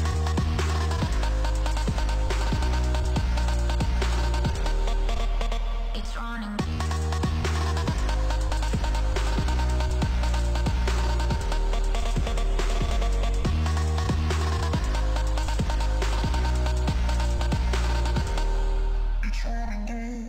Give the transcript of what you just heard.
(no speech)